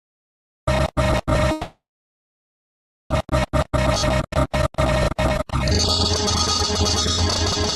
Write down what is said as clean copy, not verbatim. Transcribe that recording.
(no speech)